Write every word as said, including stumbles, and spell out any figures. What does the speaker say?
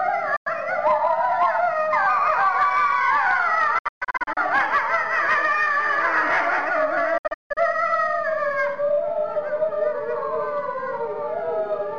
(no speech)